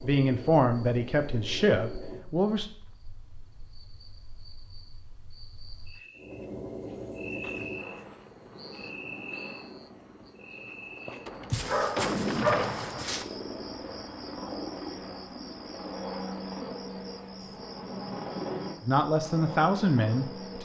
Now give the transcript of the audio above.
being informed that he kept his ship, will not less than 1,000 men